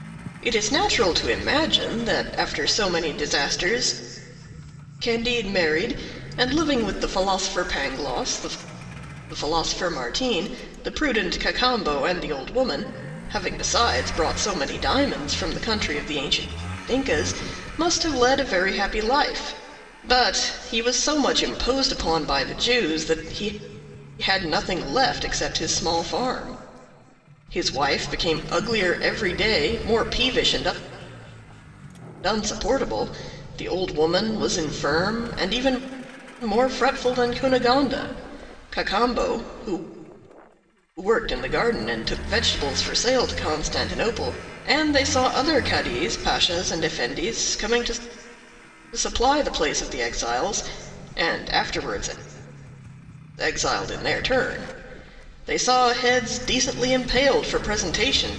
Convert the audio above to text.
It is natural to imagine that after so many disasters, Candide married, and living with the philosopher Pangloss, the philosopher Martin, the prudent Cacambo, and the old woman, having besides brought so many diamonds from the country of the ancient Incas, must have led a very happy life. But he was so much imposed upon by the Jews that he had nothing left except his small farm. His wife became uglier every day, more peevish and unsupportable. The old woman was infirm, and even more fretful than Cunegonde. Cacambo, who worked in the garden and took vegetables for sale to Constantinople, and they saw other Cadis, Pashas, and Effendis coming to supply the place of the exiles, and afterwards exiled in their turn. They saw heads decently impaled for presentation